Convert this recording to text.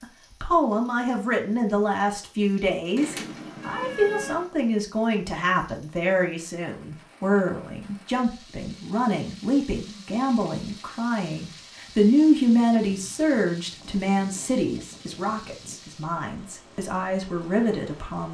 poem I have written in the last few days, I feel something is going to happen very soon. Whirling, jumping, running, leaping, gambling, crying. The new humanity surged to man's cities, his rockets, his mines. His eyes were riveted upon